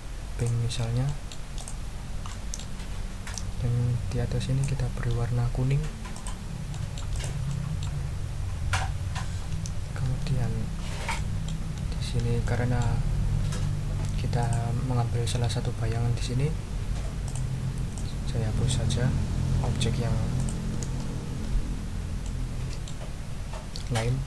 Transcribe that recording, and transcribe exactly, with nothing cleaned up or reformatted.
pink misalnya, dan di atas ini kita beri warna kuning. Kemudian di sini karena kita mengambil salah satu bayangan di sini, saya hapus saja objek yang lain.